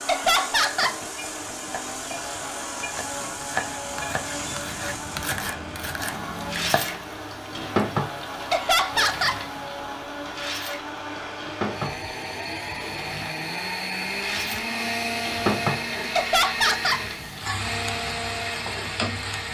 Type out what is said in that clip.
(no speech)